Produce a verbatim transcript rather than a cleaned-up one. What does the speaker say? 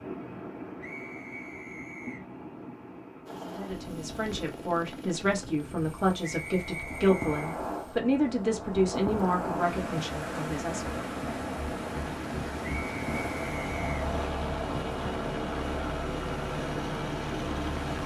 To his friendship for his rescue from the clutches of gifted Gilfillan, but neither did this produce any mark of recognition from his escort.